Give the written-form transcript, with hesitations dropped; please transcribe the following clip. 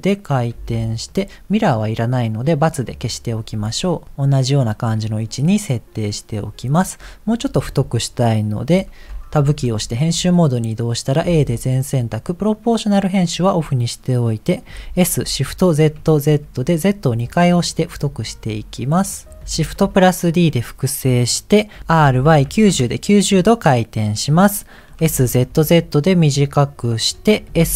で回転して、ミラーはいらないので×で消しておきましょう。同じような感じの位置に設定しておきます。もうちょっと太くしたいので、タブキーを押して編集モードに移動したら A で全選択、プロポーショナル編集はオフにしておいて、S、Shift、Z、Z で Z を2回押して太くしていきます。Shift プラス D で複製して、RY90 で90度回転します。SZZ で短くして、S